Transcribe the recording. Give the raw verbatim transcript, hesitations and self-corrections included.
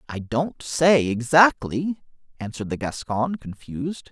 "I don't say exactly," answered the Gascon, confused.